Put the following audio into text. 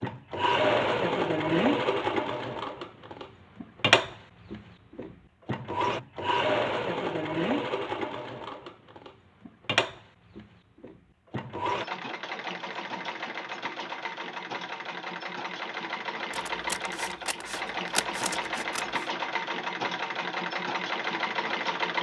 (no speech)